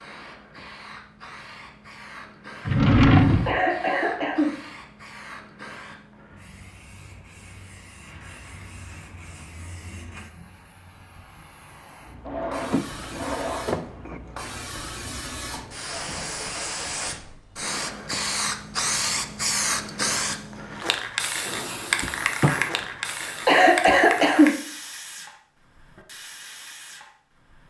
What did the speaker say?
(no speech)